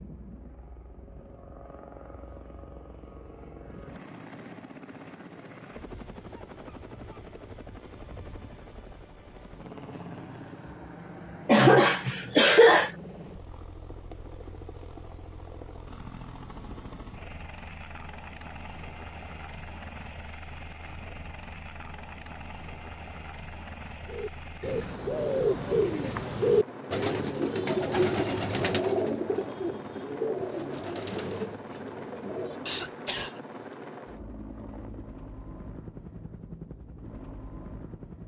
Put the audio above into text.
(no speech)